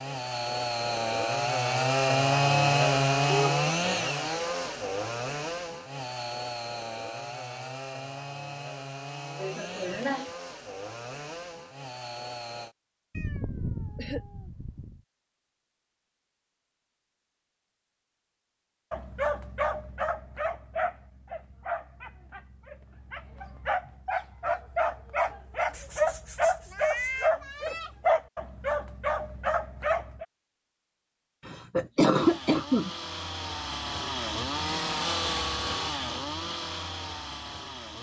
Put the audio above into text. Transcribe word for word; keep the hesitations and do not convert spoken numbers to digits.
(no speech)